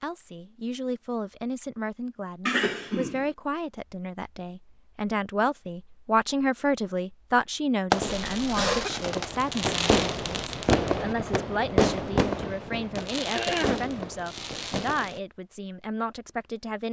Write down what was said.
Elsie, usually full of innocent mirth and gladness, was very quiet at dinner that day, and Aunt Wealthy, watching her furtively, thought she noticed an unwonted shade of sadness on her face, unless his politeness should lead him to refrain from any effort to defend himself, and I, it would seem, am not expected to have any